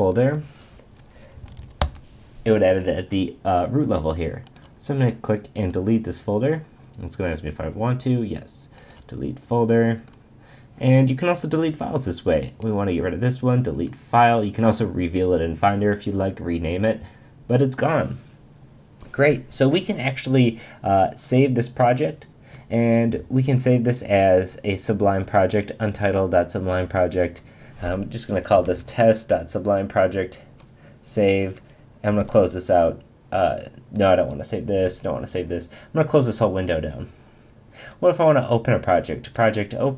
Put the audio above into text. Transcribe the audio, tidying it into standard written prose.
folder, it would edit it at the root level here. So I'm going to click and delete this folder. It's going to ask me if I want to. Yes, delete folder. And you can also delete files this way. We want to get rid of this one, delete file. You can also reveal it in Finder if you'd like, rename it, but it's gone. Great, so we can actually save this project, and we can save this as a Sublime project, untitled.sublime project. I'm just going to call this test.sublime project, save. I'm going to close this out. No, I don't want to save this, don't want to save this. I'm going to close this whole window down. What if I want to open a project? Project open.